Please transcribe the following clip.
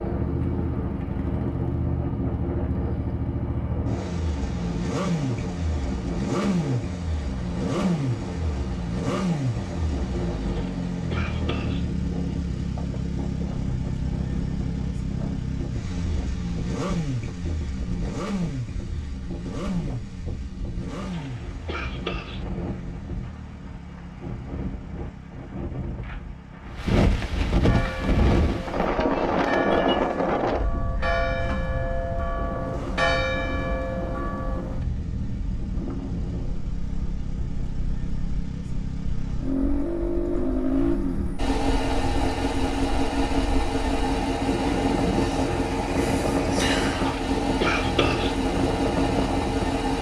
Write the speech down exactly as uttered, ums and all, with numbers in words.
(no speech)